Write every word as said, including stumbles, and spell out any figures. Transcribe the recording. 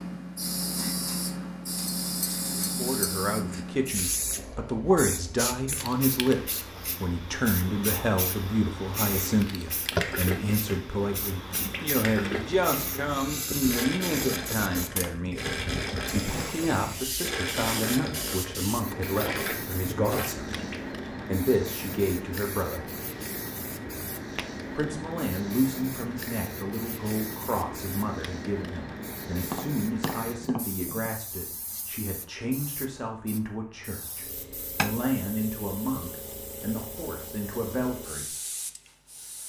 Order her out of the kitchen, but the words died on his lips when he turned and beheld the beautiful Hyacinthia, and answered politely, "You have just come in the nick of time, fair maiden." And picking up, the sister found a note which the monk had left for his godson, and this she gave to her brother. Prince Milan loosened from his neck the little gold cross his mother had given him, and as soon as Hyacinthia grasped it, she had changed herself into a church, Milan into a monk, and the horse into a belfry.